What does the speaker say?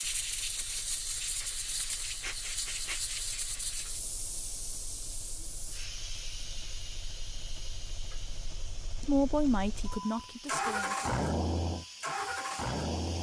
Small boy Mighty could not keep the score.